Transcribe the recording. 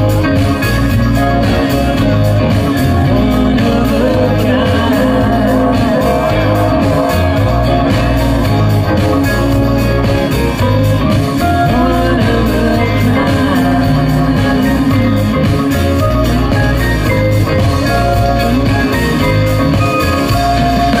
(no speech)